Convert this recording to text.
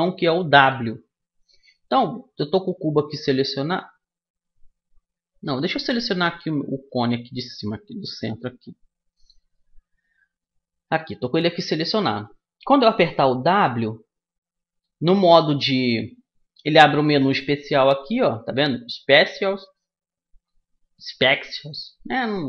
que é o W. Então, eu estou com o cubo aqui selecionado. Não, deixa eu selecionar aqui o cone aqui de cima, aqui do centro aqui. Aqui, estou com ele aqui selecionado. Quando eu apertar o W, no modo de... Ele abre o menu especial aqui, ó, tá vendo? Specials. Né?